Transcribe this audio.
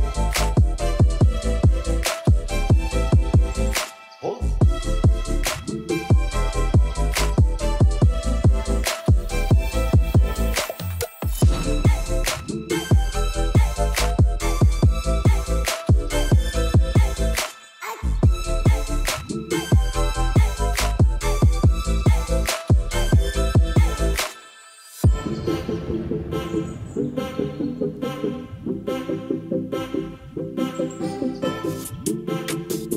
(no speech)